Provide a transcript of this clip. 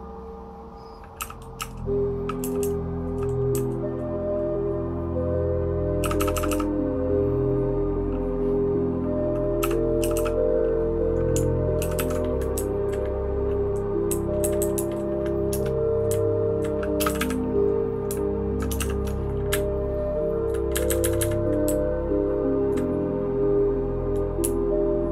(no speech)